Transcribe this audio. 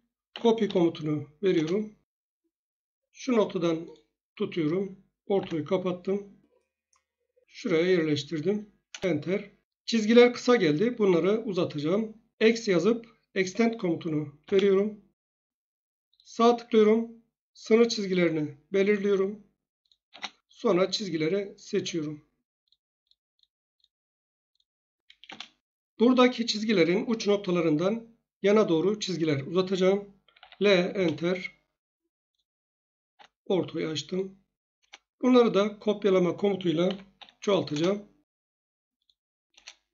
Copy komutunu veriyorum. Şu noktadan tutuyorum. Ortoyu kapattım. Şuraya yerleştirdim. Enter. Çizgiler kısa geldi. Bunları uzatacağım. X yazıp extend komutunu veriyorum. Sağ tıklıyorum. Sınır çizgilerini belirliyorum. Sonra çizgileri seçiyorum. Buradaki çizgilerin uç noktalarından yana doğru çizgiler uzatacağım. L, enter. Ortoyu açtım. Bunları da kopyalama komutuyla çoğaltacağım.